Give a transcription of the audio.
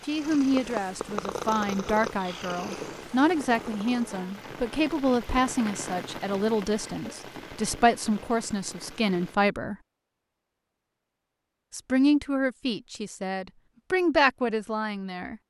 She whom he addressed was a fine, dark-eyed girl, not exactly handsome, but capable of passing as such at a little distance, despite some coarseness of skin and fiber. Springing to her feet, she said, "Bring back what is lying there."